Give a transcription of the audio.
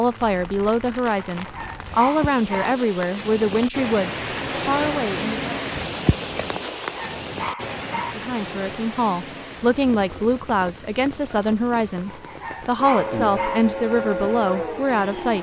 of fire below the horizon. All around her, everywhere, were the wintry woods. Far away in the distance behind Hurricane Hall, looking like blue clouds against the southern horizon. The hall itself and the river below were out of sight.